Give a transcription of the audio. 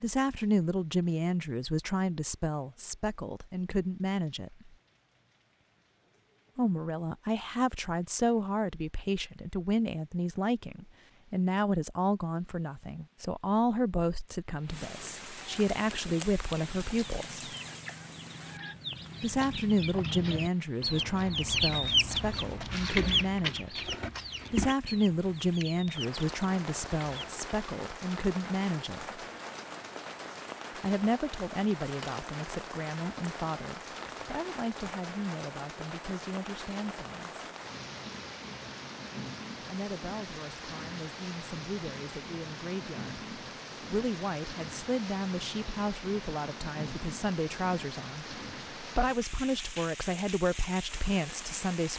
This afternoon, little Jimmy Andrews was trying to spell speckled and couldn't manage it. Oh, Marilla, I have tried so hard to be patient and to win Anthony's liking, and now it has all gone for nothing. So all her boasts had come to this. She had actually whipped one of her pupils. This afternoon, little Jimmy Andrews was trying to spell speckled and couldn't manage it. This afternoon, little Jimmy Andrews was trying to spell speckled and couldn't manage it. I have never told anybody about them except Grandma and Father, but I would like to have you know about them because you understand things. Annetta Bell's worst crime was eating some blueberries that grew in the graveyard. Willie White had slid down the sheep house roof a lot of times with his Sunday trousers on, but I was punished for it because I had to wear patched pants to Sunday school.